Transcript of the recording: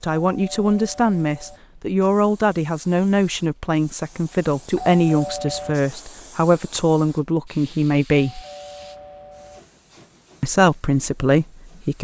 I want you to understand, miss, that your old daddy has no notion of playing second fiddle to any youngster's first, however tall and good-looking he may be. Myself, principally, he